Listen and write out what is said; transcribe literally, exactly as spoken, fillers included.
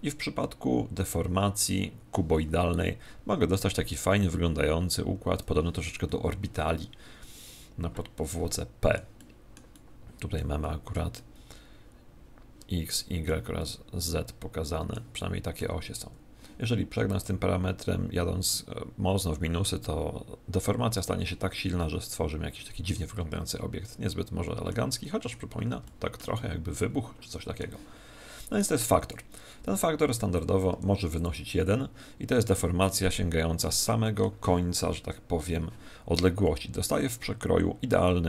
I w przypadku deformacji kuboidalnej mogę dostać taki fajnie wyglądający układ, podobny troszeczkę do orbitali na podpowłoce P. Tutaj mamy akurat X, Y oraz Z pokazane, przynajmniej takie osie są. Jeżeli przegnę z tym parametrem, jadąc mocno w minusy, to deformacja stanie się tak silna, że stworzy mi jakiś taki dziwnie wyglądający obiekt. Niezbyt może elegancki, chociaż przypomina tak trochę jakby wybuch czy coś takiego. No więc to jest faktor. Ten faktor standardowo może wynosić jeden i to jest deformacja sięgająca z samego końca, że tak powiem, odległości. Dostaję w przekroju idealny